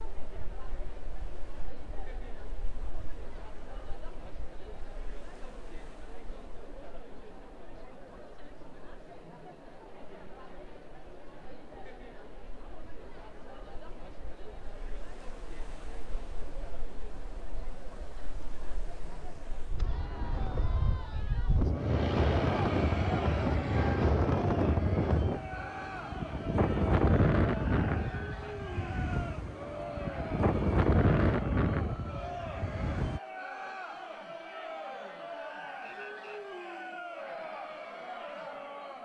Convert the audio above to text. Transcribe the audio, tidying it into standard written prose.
(no speech)